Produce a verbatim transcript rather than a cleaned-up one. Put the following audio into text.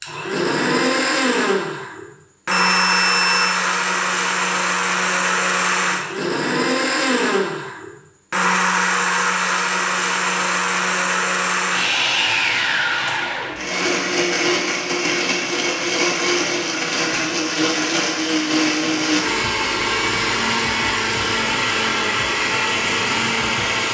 (no speech)